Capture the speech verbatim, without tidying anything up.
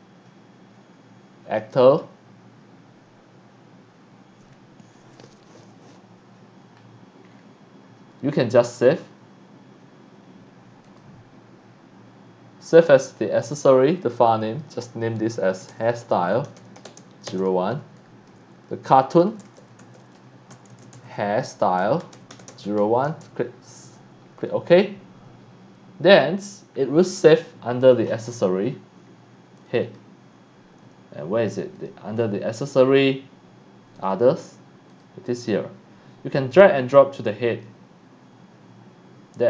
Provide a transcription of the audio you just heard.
actor, you can just save. Save as the accessory, the file name, just name this as hairstyle zero one. The cartoon, hairstyle zero one, click, click OK. Then it will save under the accessory head. And where is it? The, under the accessory others, it is here. You can drag and drop to the head.